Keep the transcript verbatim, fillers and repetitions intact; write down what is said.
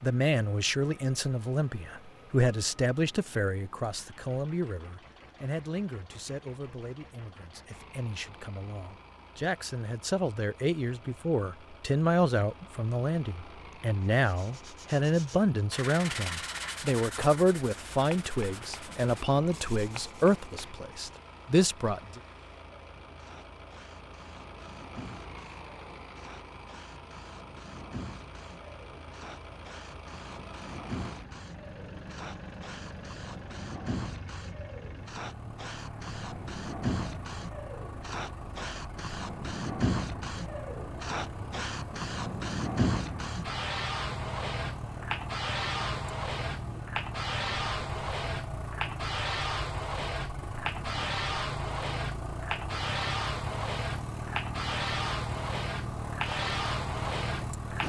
The man was Shirley Ensign of Olympia, who had established a ferry across the Columbia River and had lingered to set over belated immigrants if any should come along. Jackson had settled there eight years before, ten miles out from the landing, and now had an abundance around him. They were covered with fine twigs, and upon the twigs earth was placed. This brought